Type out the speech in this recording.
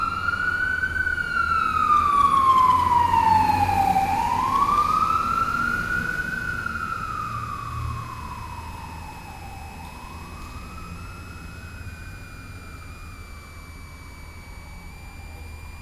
(no speech)